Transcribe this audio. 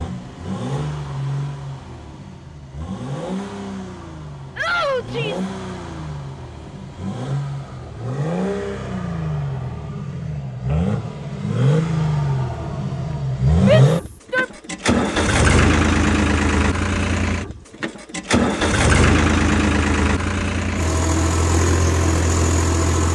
Oh, jeez!